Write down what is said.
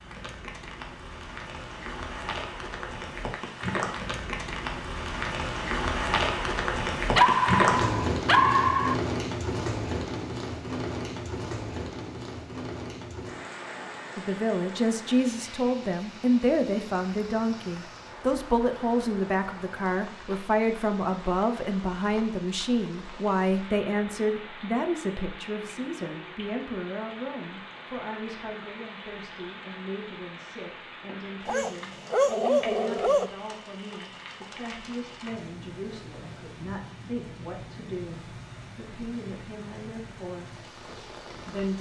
The village, as Jesus told them, and there they found the donkey. Those bullet holes in the back of the car were fired from above and behind the machine. Why, they answered, that is a picture of Caesar, the emperor of Rome. For I was hungry and thirsty and naked and sick and in prison, and they did nothing at all for me. The craftiest men in Jerusalem could not think what to do. The kingdom that came I live for. Then